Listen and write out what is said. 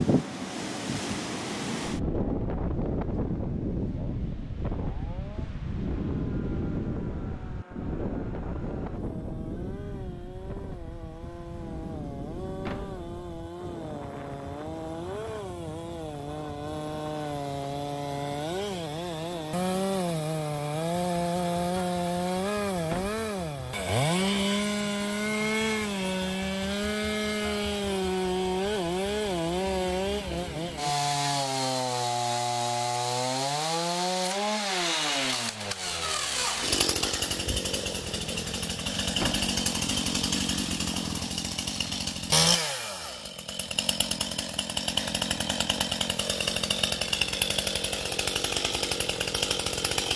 (no speech)